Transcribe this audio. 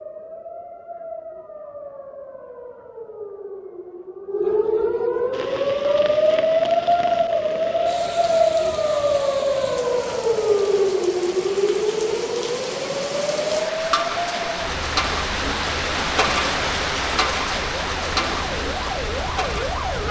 (no speech)